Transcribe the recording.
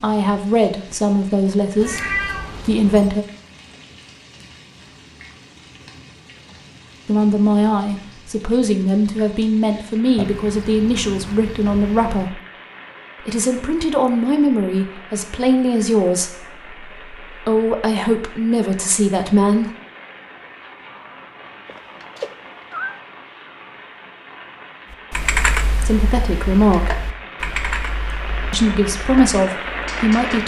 I have read some of those letters. The inventor. From under my eye, supposing them to have been meant for me because of the initials written on the wrapper. It is imprinted on my memory as plainly as yours. Oh, I hope never to see that man. Sympathetic remark. Gives promise of he might be